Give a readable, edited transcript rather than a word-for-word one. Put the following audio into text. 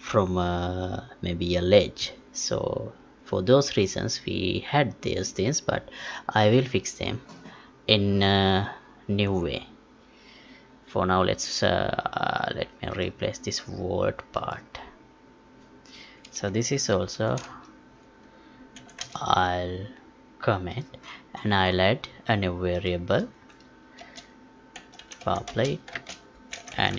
from maybe a ledge. So for those reasons we had these things, but I will fix them in a new way. For now, let's let me replace this word part. So this is also I'll comment, and I'll add a new variable public, and